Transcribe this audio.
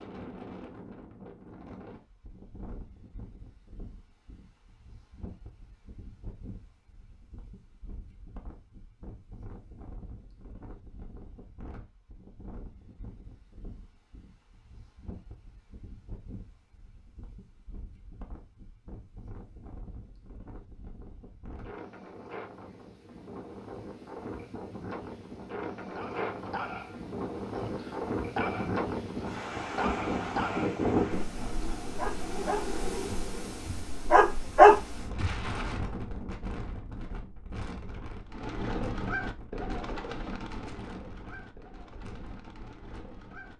(no speech)